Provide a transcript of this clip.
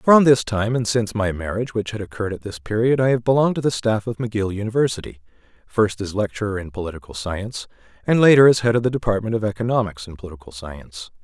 From this time and since my marriage, which had occurred at this period, I have belonged to the staff of McGill University, first as lecturer in political science, and later as head of the Department of Economics and Political Science.